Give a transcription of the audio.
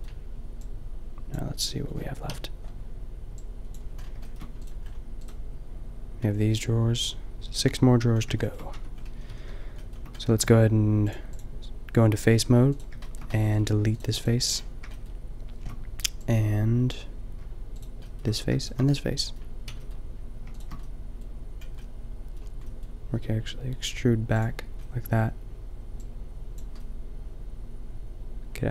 Now let's see what we have left. We have these drawers. 6 more drawers to go. So let's go ahead and go into face mode and delete this face and this face and this face. We can actually extrude back like that.